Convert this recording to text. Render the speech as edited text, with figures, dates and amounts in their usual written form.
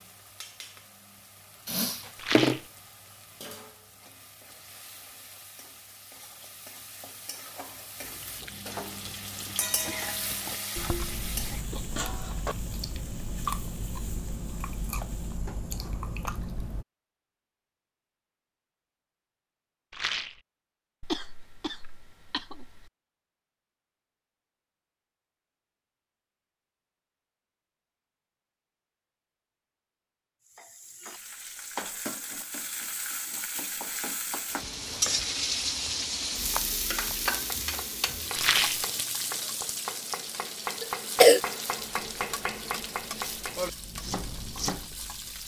(no speech)